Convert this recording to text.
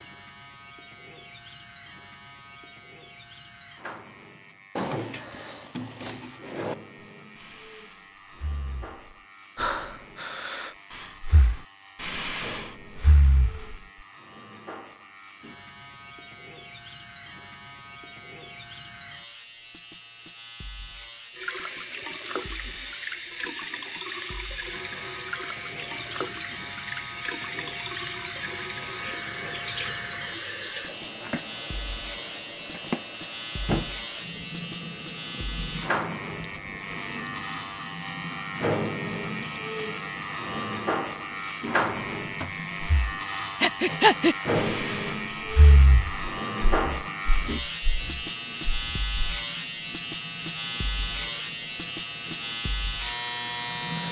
(no speech)